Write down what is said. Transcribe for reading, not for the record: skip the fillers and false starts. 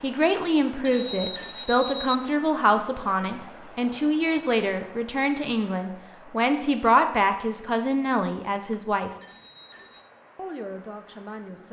He greatly improved it, built a comfortable house upon it, and 2 years later returned to England, whence he brought back his cousin Nellie as his wife.